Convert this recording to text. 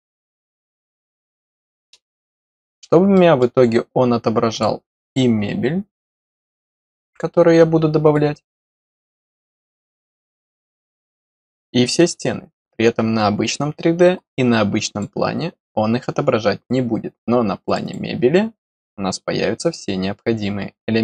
Чтобы у меня в итоге он отображал и мебель, которую я буду добавлять, и все стены. При этом на обычном 3D и на обычном плане он их отображать не будет. Но на плане мебели у нас появятся все необходимые элементы.